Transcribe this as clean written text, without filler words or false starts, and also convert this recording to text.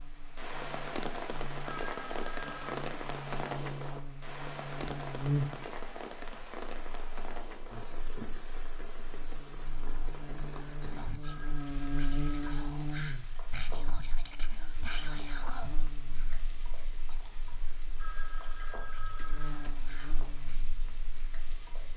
(no speech)